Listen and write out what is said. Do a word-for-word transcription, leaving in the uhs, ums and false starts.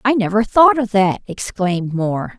I never thought of that," exclaimed Moore.